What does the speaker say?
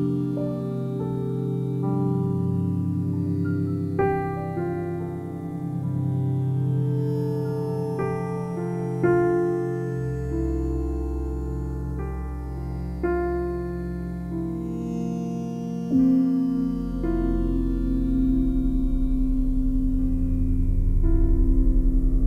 (no speech)